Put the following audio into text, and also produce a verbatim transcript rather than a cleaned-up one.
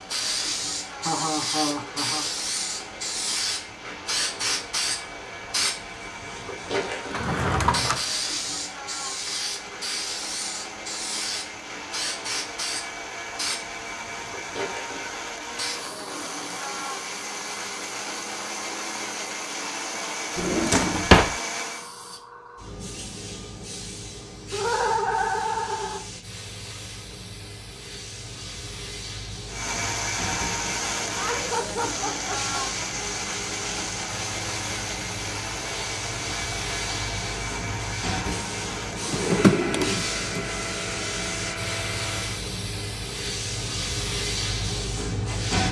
Ha ha ha ha ha.